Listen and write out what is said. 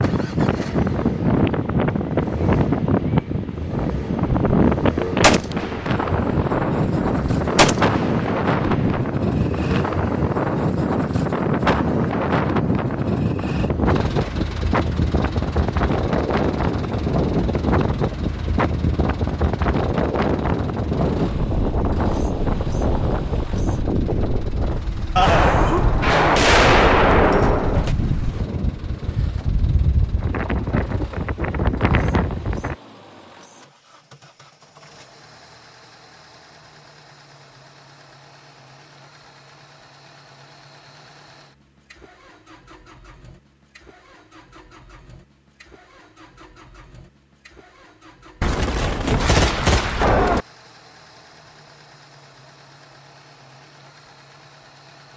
(no speech)